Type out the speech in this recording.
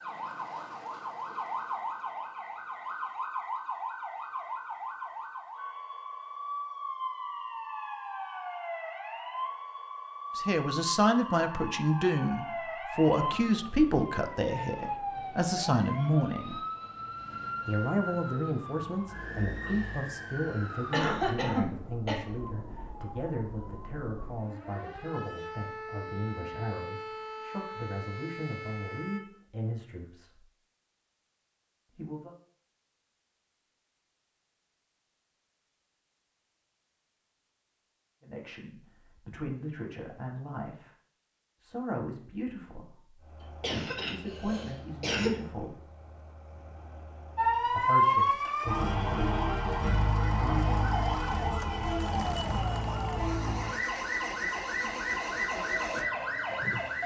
Hair was a sign of my approaching doom, for accused people cut their hair as a sign of mourning. The arrival of the reinforcements and the proof of skill and vigor given the English leader, together with the terror caused by the terrible effect of the English arrows, shook the resolution of Don Louis and his troops. He will connection between literature and life. Sorrow is beautiful. Disappointment is beautiful. A hardship